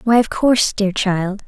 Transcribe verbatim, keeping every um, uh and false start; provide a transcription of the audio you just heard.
Why, of course, dear child.